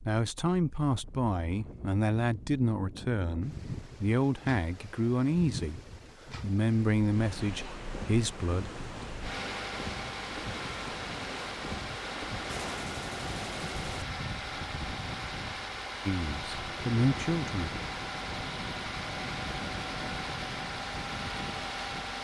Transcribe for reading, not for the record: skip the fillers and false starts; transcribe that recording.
Now as time passed by and their lad did not return, the old hag grew uneasy, remembering the message, his blood. But no children.